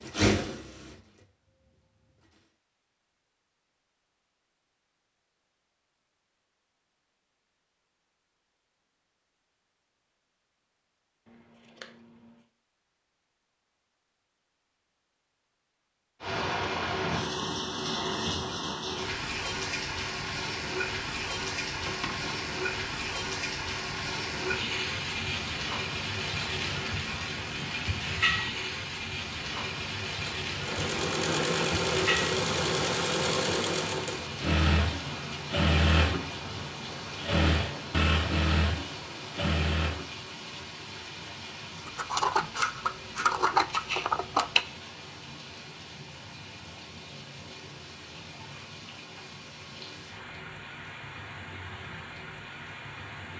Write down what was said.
(no speech)